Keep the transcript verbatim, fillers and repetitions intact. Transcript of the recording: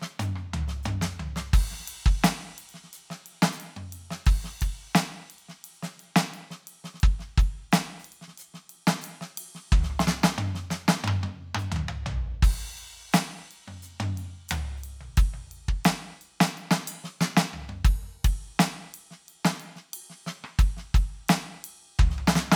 (no speech)